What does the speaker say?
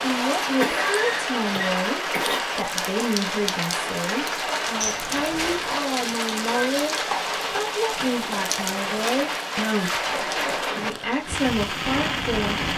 What would Peter know that Benny heard them say? I'll tell you all, my Molly. Don't let me talk my way. No. The accent will fall for